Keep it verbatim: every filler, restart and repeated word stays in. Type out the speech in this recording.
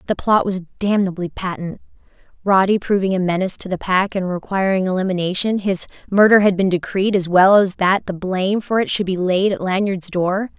The plot was damnably patent. Roddy proving a menace to the pack and requiring elimination, his murder had been decreed, as well as that the blame for it should be laid at Lanyard's door.